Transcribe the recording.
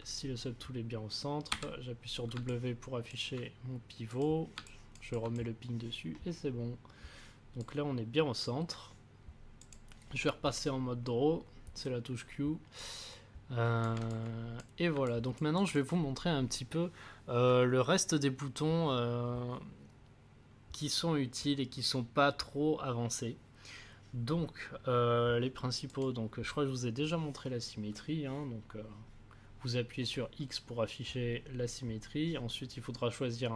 si le subtool est bien au centre, j'appuie sur W pour afficher mon pivot, je remets le ping dessus et c'est bon. Donc là on est bien au centre. Je vais repasser en mode draw, c'est la touche Q. Et voilà, donc maintenant je vais vous montrer un petit peu le reste des boutons qui sont utiles et qui sont pas trop avancés. Donc les principaux, donc je crois que je vous ai déjà montré la symétrie, hein, donc vous appuyez sur X pour afficher la symétrie, ensuite il faudra choisir